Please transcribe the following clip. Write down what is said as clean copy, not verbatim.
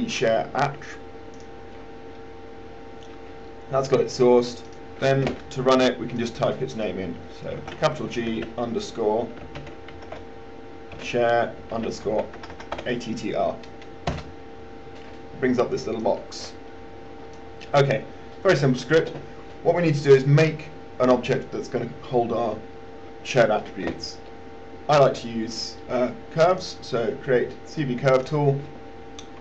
share at. That's got it sourced. Then to run it, we can just type its name in. So G_share_attr. Brings up this little box. Okay, very simple script. What we need to do is make an object that's going to hold our shared attributes. I like to use curves, so create CV curve tool.